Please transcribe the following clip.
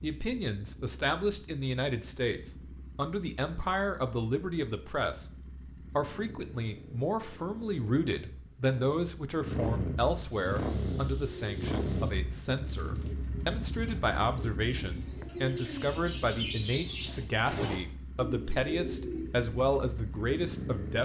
The opinions established in the United States, under the empire of the liberty of the press, are frequently more firmly rooted than those which are formed elsewhere under the sanction of a censor, demonstrated by observation, and discovered by the innate sagacity of the pettiest as well as the greatest of despots.